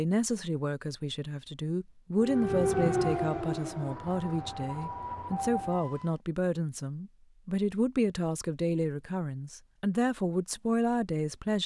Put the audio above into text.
necessary work as we should have to do, would in the first place take up but a small part of each day, and so far would not be burdensome, but it would be a task of daily recurrence, and therefore would spoil our day's pleasure.